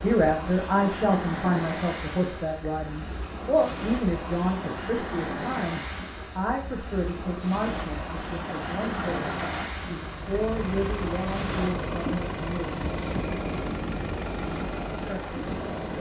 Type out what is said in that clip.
Hereafter I shall confine myself to horseback riding, or even if gone for 60th time, I prefer to take my chances with the one horse whose 4 really long years